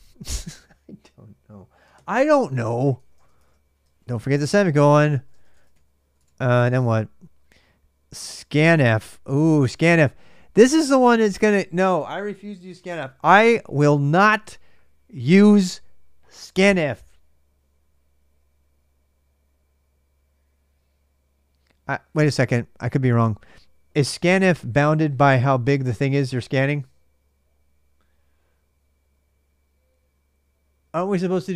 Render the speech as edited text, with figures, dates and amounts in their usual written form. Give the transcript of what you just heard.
I don't know. Don't forget the semicolon. Then what? Scanf. Ooh, Scanf. This is the one that's going to... No, I refuse to use Scanf. I will not use Scanf. Wait a second. I could be wrong. Is Scanf bounded by how big the thing is you're scanning? Aren't we supposed to